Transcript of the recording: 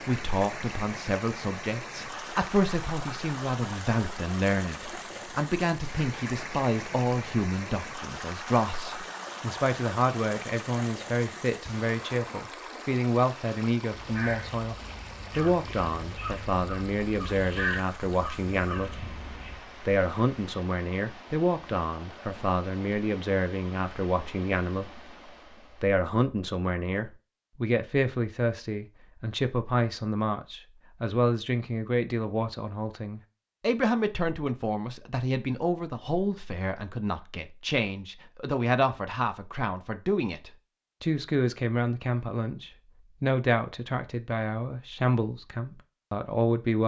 We talked upon several subjects. At first I thought he seemed rather devout than learned, and began to think he despised all human doctrines as dross. In spite of the hard work, everyone is very fit and very cheerful, feeling well fed and eager for more toil. They walked on, her father merely observing after watching the animal, "They are hunting somewhere near." "They are hunting somewhere near." We get fearfully thirsty and chip up ice on the march, as well as drinking a great deal of water on halting. Abraham returned to inform us that he had been over the whole fair and could not get change, though he had offered £0.50 for doing it. 2 skuas came round the camp at lunch, no doubt attracted by our shambles camp. All would be well